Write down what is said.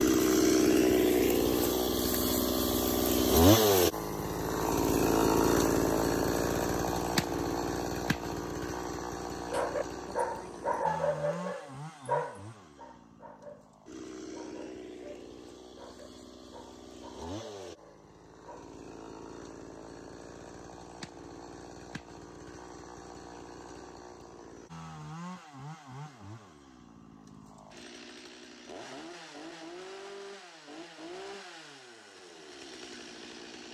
(no speech)